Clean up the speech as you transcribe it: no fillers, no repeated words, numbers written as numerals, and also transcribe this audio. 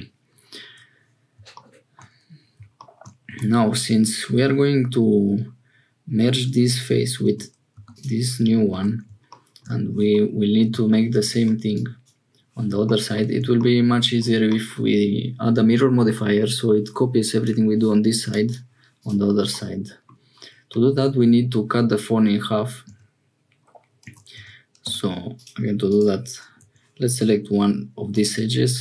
Now, since we are going to merge this face with this new one, and we will need to make the same thing on the other side, it will be much easier if we add a mirror modifier so it copies everything we do on this side on the other side. To do that, we need to cut the phone in half. So again, to do that, let's select one of these edges